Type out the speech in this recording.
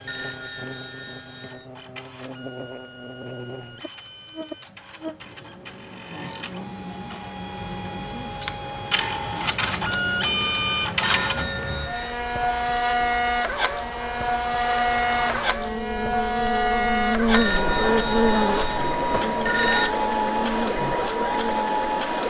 (no speech)